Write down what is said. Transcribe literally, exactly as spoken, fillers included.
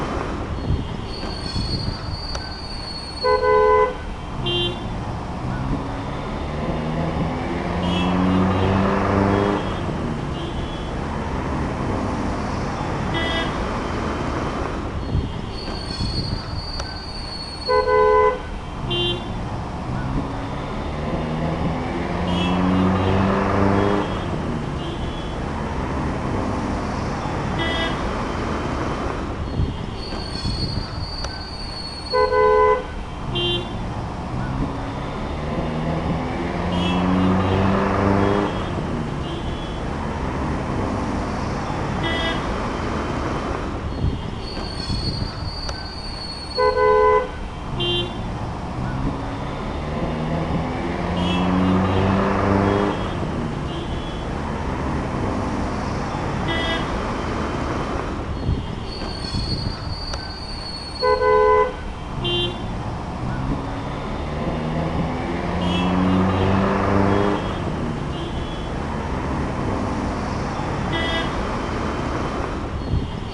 (no speech)